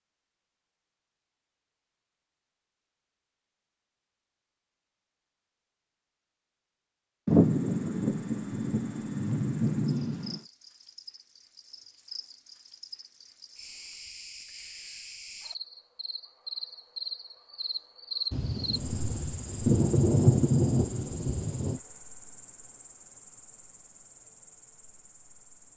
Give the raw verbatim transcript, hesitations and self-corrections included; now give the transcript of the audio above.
(no speech)